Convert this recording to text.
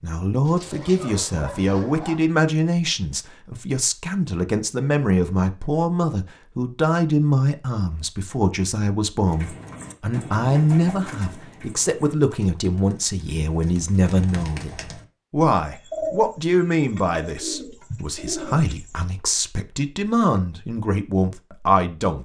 Now, Lord, forgive you, sir, for your wicked imaginations, and for your scandal against the memory of my poor mother, who died in my arms before Josiah was born. And I never have, except with looking at him once a year when he's never known it. Why, what do you mean by this? Was his highly unexpected demand in great warmth. I don't